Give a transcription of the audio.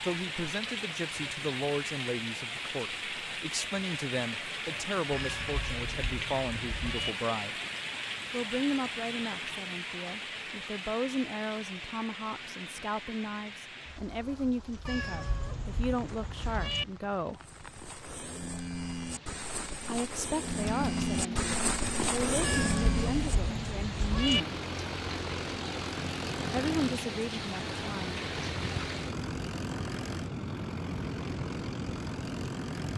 So he presented the gypsy to the lords and ladies of the court, explaining to them the terrible misfortune which had befallen his beautiful bride. "We'll bring them up right enough," said Anthea, "with their bows and arrows and tomahawks and scalping knives and everything you can think of, if you don't look sharp and go." "I expect they are," said Anthea. "They're lurking near the underworld for anything you know." Everyone disagreed with him at the time.